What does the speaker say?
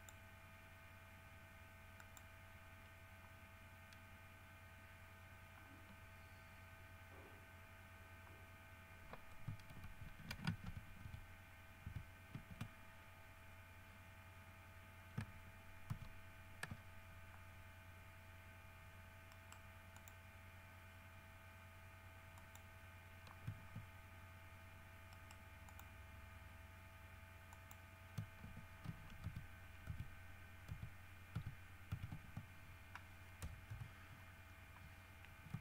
(no speech)